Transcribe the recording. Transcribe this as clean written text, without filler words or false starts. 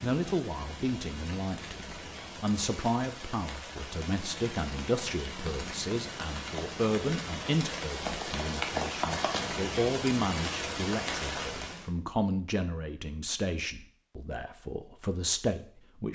In a little while heating and lighting, and the supply of power for domestic and industrial purposes and for urban and inter-urban communications will all be managed electrically from common generating station. Therefore, for the state, which